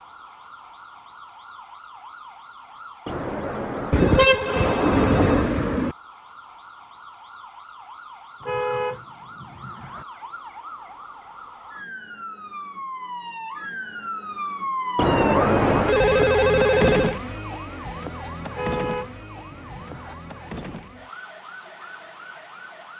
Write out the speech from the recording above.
(no speech)